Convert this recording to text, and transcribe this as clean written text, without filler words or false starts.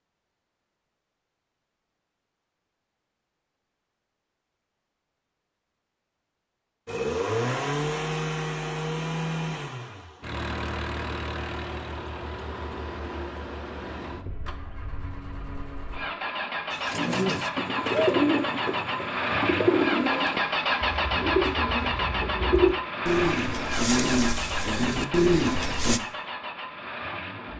(no speech)